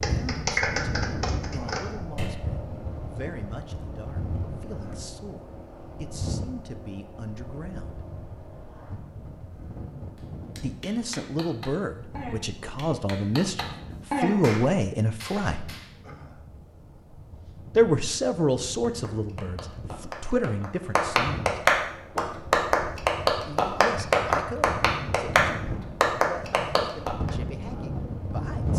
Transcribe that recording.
Very much in the dark, feeling sore. It seemed to be underground. The innocent little bird, which had caused all the mischief, flew away in a fright. There were several sorts of little birds, twittering different songs. Yes, I could. Chippy Hackey. Bye.